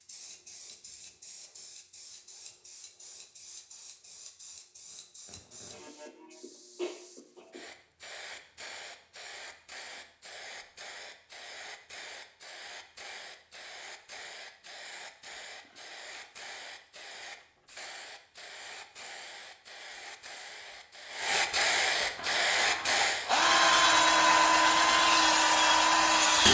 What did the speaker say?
(no speech)